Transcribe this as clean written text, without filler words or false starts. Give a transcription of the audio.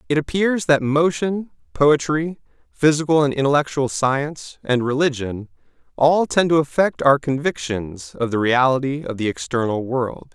It appears that motion, poetry, physical and intellectual science, and religion all tend to affect our convictions of the reality of the external world.